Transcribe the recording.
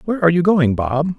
Where are you going, Bob?